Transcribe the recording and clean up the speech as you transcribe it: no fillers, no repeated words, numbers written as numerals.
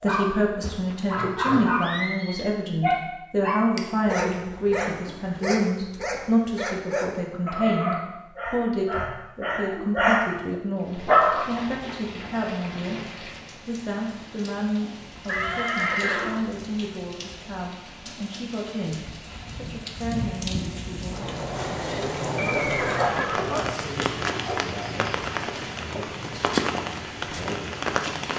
That he purposed an attentive chimney climbing was evident, though how the fire would have agreed with his pantaloons, not to speak of what they contained, poor Dick appeared completely to ignore. "We had better take a cab, my dear." With that, the man I was talking to slammed open the door of his cab, and she got in. Such a fair young lady she was.